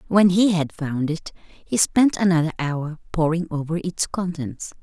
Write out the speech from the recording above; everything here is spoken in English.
When he had found it, he spent another hour poring over its contents.